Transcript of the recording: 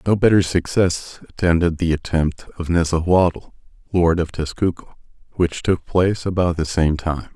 No better success attended the attempt of Nezahualcóyotl, Lord of Tezcuco, which took place about the same time.